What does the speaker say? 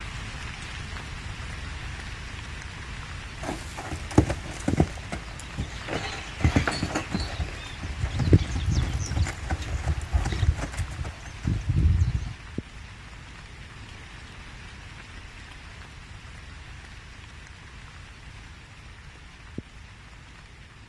(no speech)